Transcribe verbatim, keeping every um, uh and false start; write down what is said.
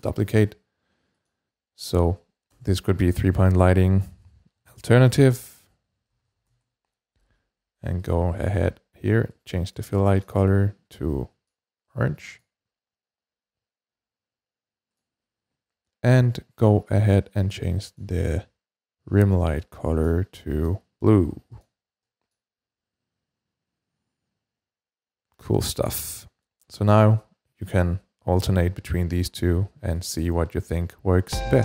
duplicate. So this could be a three-point lighting alternative. And go ahead here, change the fill light color to orange. And go ahead and change the rim light color to blue. Cool stuff. So now you can alternate between these two and see what you think works best.